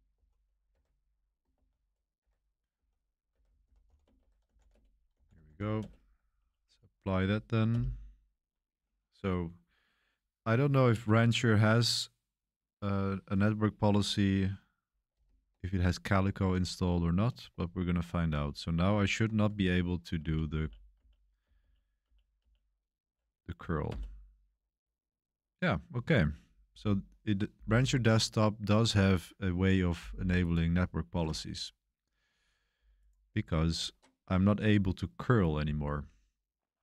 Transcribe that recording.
There we go. Let's apply that then. So I don't know if Rancher has a network policy, if it has Calico installed or not, but we're going to find out. So now I should not be able to do the curl. Yeah, okay. So Rancher Desktop does have a way of enabling network policies, because I'm not able to curl anymore.